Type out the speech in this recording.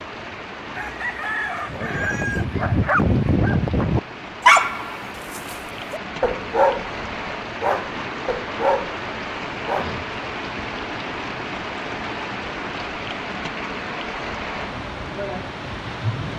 (no speech)